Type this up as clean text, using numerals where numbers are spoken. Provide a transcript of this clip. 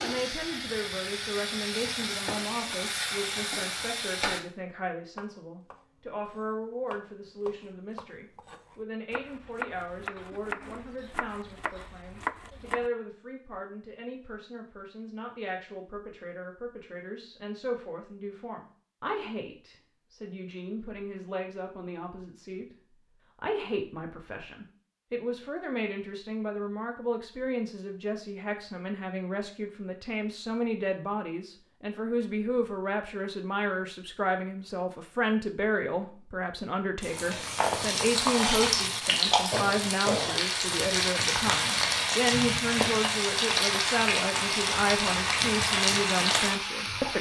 When they attended to their verdict, the recommendation to the Home Office, which Mr. Inspector appeared to think highly sensible, to offer a reward for the solution of the mystery. Within 8 and 40 hours, a reward of £100 was proclaimed, together with a free pardon to any person or persons not the actual perpetrator or perpetrators, and so forth in due form. "I hate," said Eugene, putting his legs up on the opposite seat, "I hate my profession." It was further made interesting by the remarkable experiences of Jesse Hexham in having rescued from the Thames so many dead bodies, and for whose behoof a rapturous admirer subscribing himself a friend to burial, perhaps an undertaker, sent 18 postage stamps and 5 nowcers to the editor of the Times. Then he turned towards the wicket where the satellite, with his eye upon his piece, and made his own stanchion. "That's a